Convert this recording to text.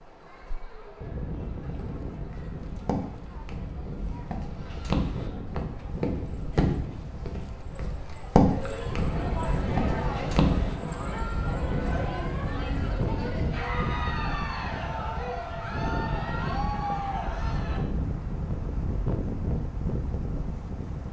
(no speech)